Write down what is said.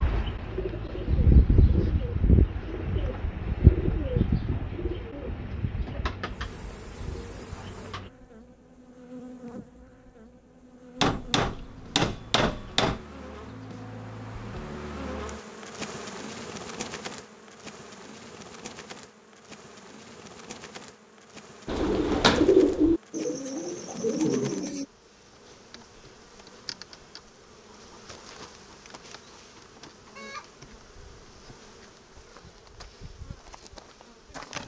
(no speech)